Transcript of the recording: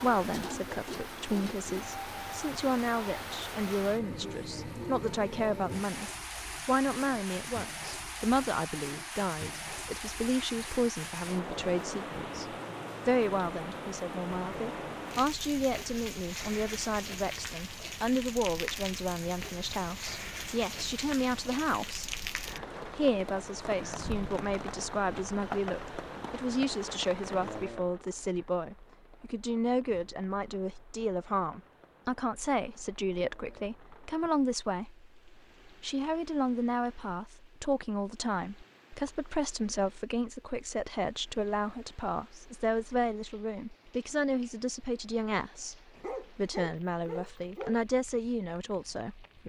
"Well then," said Cuthbert, between kisses, "since you are now rich, and your own mistress, not that I care about the money, why not marry me at once?" The mother, I believe, died. It was believed she was poisoned for having betrayed secrets. "Very well then," he said more mildly. "Ask Juliet to meet me on the other side of Rexton, under the wall which runs around the unfinished house." "Yes, she turned me out of the house." Here Basil's face assumed what may be described as an ugly look. It was useless to show his wrath before this silly boy, who could do no good and might do a deal of harm. "I can't say," said Juliet quickly. "Come along this way." She hurried along the narrow path, talking all the time. Cuthbert pressed himself against the quickset hedge to allow her to pass, as there was very little room. "Because I know he's a dissipated young ass," returned Mallow roughly, "and I dare say you know it also."